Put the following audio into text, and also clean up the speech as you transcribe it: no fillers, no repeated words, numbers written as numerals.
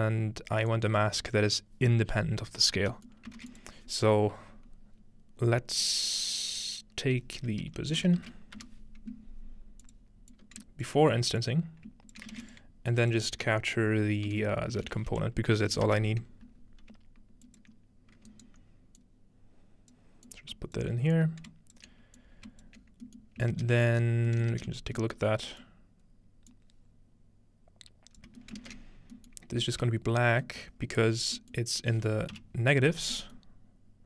and I want a mask that is independent of the scale. So let's take the position before instancing and then just capture the Z component, because that's all I need. Just put that in here. And then we can just take a look at that. This is just going to be black because it's in the negatives.